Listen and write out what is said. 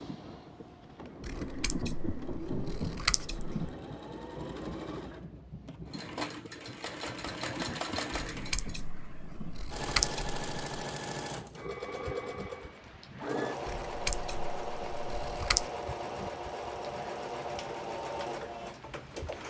(no speech)